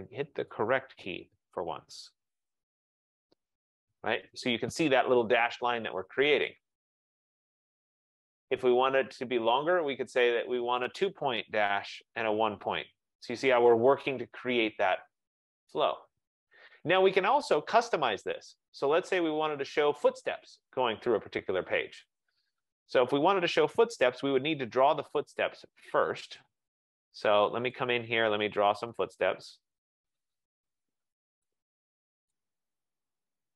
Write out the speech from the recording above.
hit the correct key for once. Right? So you can see that little dashed line that we're creating. If we want it to be longer, we could say that we want a 2-point dash and a 1-point. So you see how we're working to create that flow. Now we can also customize this. So let's say we wanted to show footsteps going through a particular page. So if we wanted to show footsteps, we would need to draw the footsteps first. So let me come in here, let me draw some footsteps.